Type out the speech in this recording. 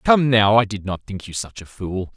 Come now, I did not think you such a fool.